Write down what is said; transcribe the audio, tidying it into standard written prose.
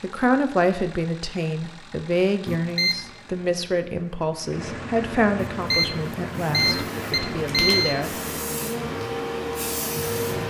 The crown of life had been attained. The vague yearnings, the misread impulses, had found accomplishment at last. To be a blue there.